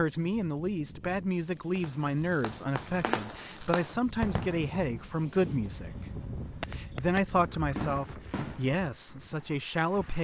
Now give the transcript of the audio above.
hurt me in the least. Bad music leaves my nerves unaffected, but I sometimes get a headache from good music. Then I thought to myself, yes, such a shallow pig